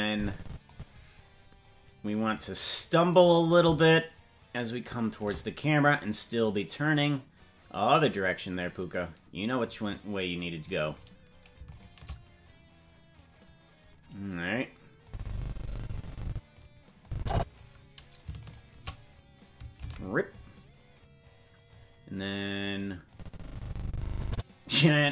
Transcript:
then we want to stumble a little bit as we come towards the camera and still be turning. Other direction there, Puka. You know which way you needed to go. Alright. Rip. And then... giant